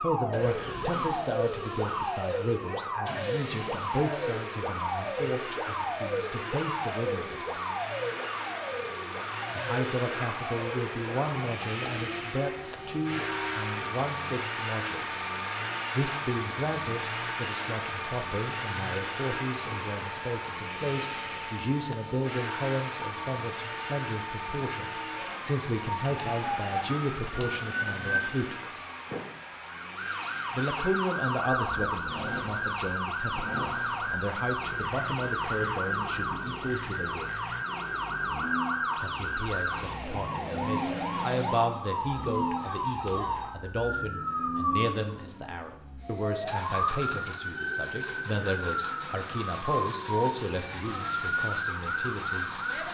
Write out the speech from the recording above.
Furthermore, temples are to be built beside rivers, as in Egypt, on both sides of the Nile, or, as it seems, to face the riverbed. The height of a capital will be 1 module and its breadth 2 1/6 modules. This being granted, it is not improper, in narrow quarters or where the space is enclosed, to use in a building columns of somewhat slender proportions, since we can help out by a duly proportionate number of flutings. The Laconian and the other sweating glands must adjoin the tepidæ, and their height to the bottom of the curved bone should be equal to their width. Cassiopeia is set apart in their midst, high above the he-goat and the eagle and the dolphin, and near them is the arrow. Afterwards, Amphipater pursued this subject. Then there was Archinapos, who also left the rules for casting nativities